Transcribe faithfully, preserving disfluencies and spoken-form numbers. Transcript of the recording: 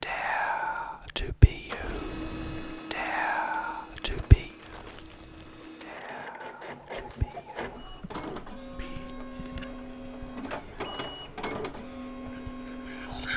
Dare to be you. Dare to be. Dare to be you. Be.